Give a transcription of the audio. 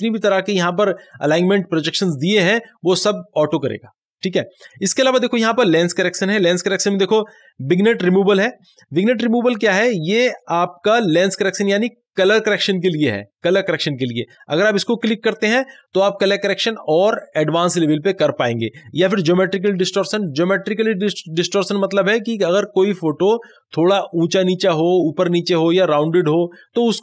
जितनी भी तरह के यहाँ पर अलाइनमेंट प्रोजेक्शंस दिए हैं वो सब ऑटो करेगा, ठीक है। इसके अलावा देखो यहाँ पर लेंस करेक्शन है। लेंस करेक्शन में देखो विग्नेट रिमूवल है। विग्नेट रिमूवल क्या है, ये आपका लेंस करेक्शन यानी कलर करेक्शन के लिए है। कलर करेक्शन के लिए अगर आप इसको क्लिक करते हैं तो आप कलर करेक्शन और एडवांस लेवल पे कर पाएंगे। या फिर ज्योमेट्रिकल डिस्टॉर्शन। ज्योमेट्रिकल डिस्टॉर्शन मतलब है कि अगर कोई फोटो थोड़ा ऊंचा नीचा हो, ऊपर नीचे हो या राउंडेड हो तो